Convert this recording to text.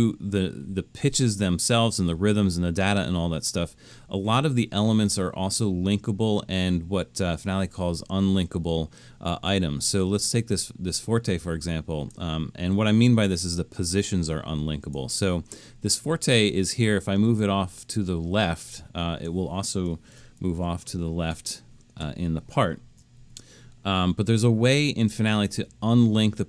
the pitches themselves and the rhythms and the data and all that stuff, a lot of the elements are also linkable and what Finale calls unlinkable items. So let's take this Forte, for example. And what I mean by this is the positions are unlinkable. So this Forte is here. If I move it off to the left, it will also move off to the left in the part. But there's a way in Finale to unlink the